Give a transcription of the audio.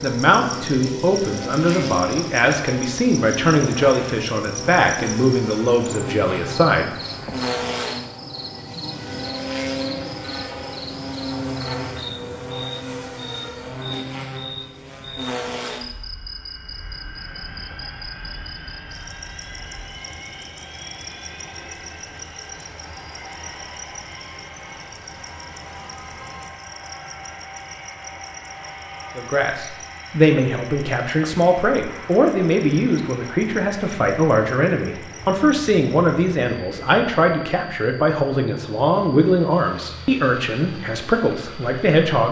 The mouth tube opens under the body, as can be seen by turning the jellyfish on its back and moving the lobes of jelly aside. Grass. They may help in capturing small prey, or they may be used when the creature has to fight a larger enemy. On first seeing one of these animals, I tried to capture it by holding its long, wiggling arms. The urchin has prickles, like the hedgehog,